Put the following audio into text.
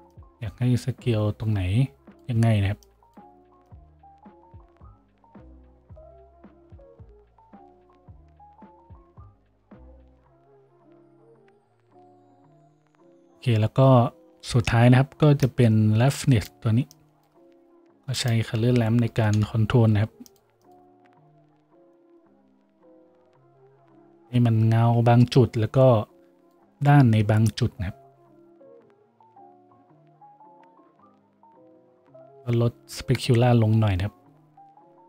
อยากให้สเกลตรงไหนยังไงนะครับโอเคแล้วก็สุดท้ายนะครับก็จะเป็น roughness ตัวนี้ก็ใช้ color lamp ในการคอนโทรลนะครับให้มันเงาบางจุดแล้วก็ด้านในบางจุดนะครับลด specular ลงหน่อยนะครับ